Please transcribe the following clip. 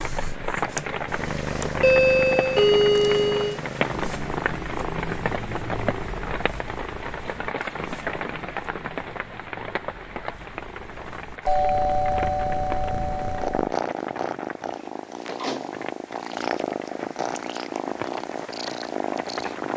(no speech)